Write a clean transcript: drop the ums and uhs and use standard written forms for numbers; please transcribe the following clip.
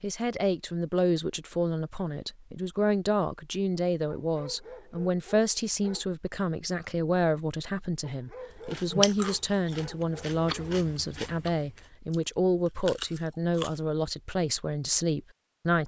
His head ached from the blows which had fallen upon it. It was growing dark, June day though it was, and when first he seems to have become exactly aware of what had happened to him, it was when he was turned into one of the larger rooms of the Abbaye, in which all were put who had no other allotted place wherein to sleep. Night